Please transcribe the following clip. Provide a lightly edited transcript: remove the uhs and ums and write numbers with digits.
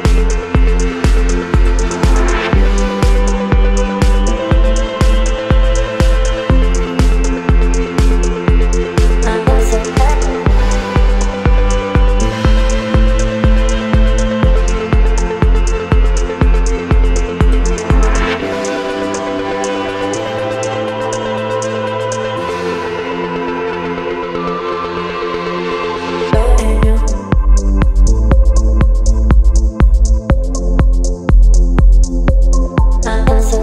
(no speech)